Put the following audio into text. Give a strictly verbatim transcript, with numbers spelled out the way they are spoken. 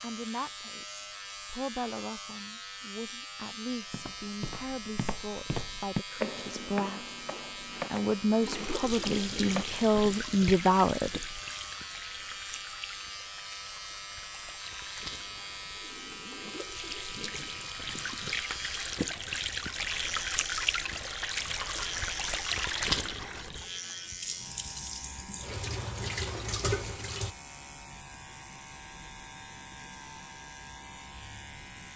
And in that case, poor Bellerophon would at least have been terribly scorched by the creature's breath, and would most probably have been killed and devoured.